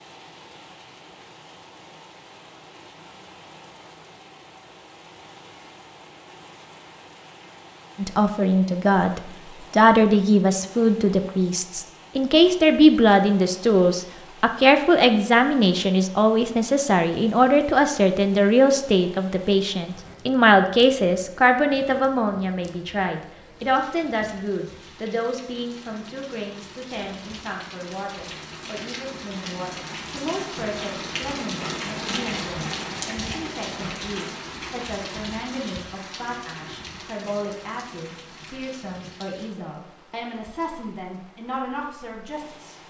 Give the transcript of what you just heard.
And offering to God. The other they give as food to the priests. In case there be blood in the stools, a careful examination is always necessary in order to ascertain the real state of the patient. In mild cases, carbonate of ammonia may be tried. It often does good, the dose being from 2 grains to 10 in camphor water, or even plain water. The most perfect cleanliness must be maintained, and disinfectant used, such as permanganate of potash, carbolic acid, Pearson's, or Izal. I am an assassin, then, and not an officer of justice.